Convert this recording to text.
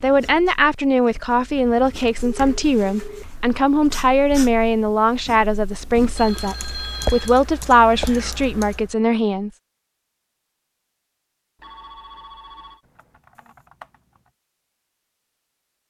They would end the afternoon with coffee and little cakes in some tea room, and come home tired and merry in the long shadows of the spring sunset, with wilted flowers from the street markets in their hands.